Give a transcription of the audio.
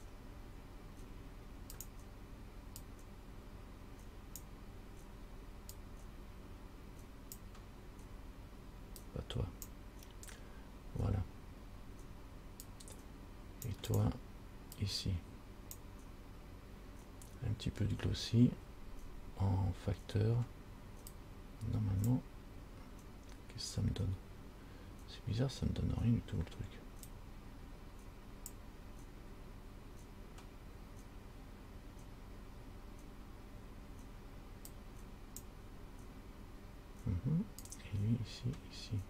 Pas toi. Voilà. Et toi, ici. Un petit peu de glossy en facteur. Normalement, qu'est-ce que ça me donne? C'est bizarre, ça me donne rien du tout le truc. Et lui ici, ici.